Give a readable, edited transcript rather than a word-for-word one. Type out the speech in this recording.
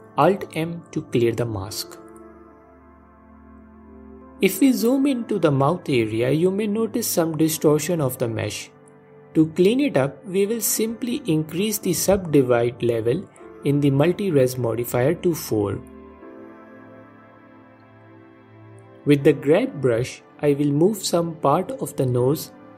Alt-M to clear the mask. If we zoom into the mouth area, you may notice some distortion of the mesh. To clean it up, we will simply increase the subdivide level in the multi-res modifier to 4. With the grab brush, I will move some part of the nose